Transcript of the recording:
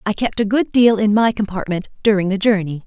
I kept a good deal in my compartment during the journey.